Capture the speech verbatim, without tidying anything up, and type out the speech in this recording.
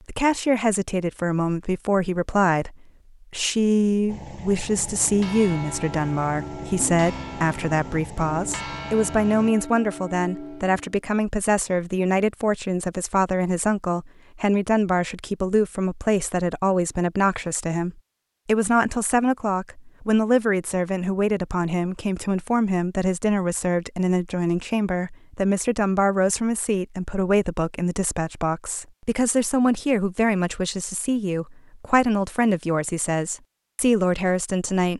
The cashier hesitated for a moment before he replied. "She wishes to see you, Mister Dunbar," he said, after that brief pause. It was by no means wonderful, then, that after becoming possessor of the united fortunes of his father and his uncle, Henry Dunbar should keep aloof from a place that had always been obnoxious to him. It was not until seven o'clock, when the liveried servant who waited upon him came to inform him that his dinner was served in an adjoining chamber, that Mister Dunbar rose from his seat and put away the book in the dispatch box. "Because there's someone here who very much wishes to see you. Quite an old friend of yours, he says. See Lord Harriston tonight.